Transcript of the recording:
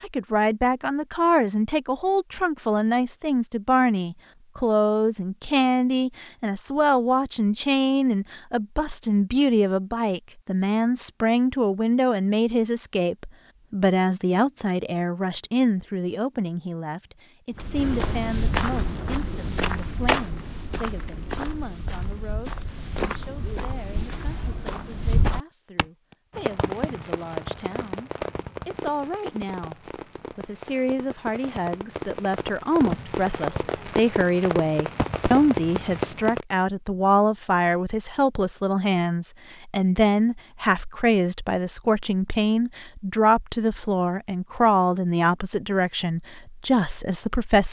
I could ride back on the cars and take a whole trunkful of nice things to Barney, clothes and candy and a swell watch and chain and a bustin' beauty of a bike." The man sprang to a window and made his escape, but as the outside air rushed in through the opening he left, it seemed to fan the smoke instantly into flame. They had been 2 months on the road and showed fair in the country places they passed through. They avoided the large towns. "It's all right now." With a series of hearty hugs that left her almost breathless, they hurried away. Jonesy had struck out at the wall of fire with his helpless little hands, and then, half crazed by the scorching pain, dropped to the floor and crawled in the opposite direction, just as the professor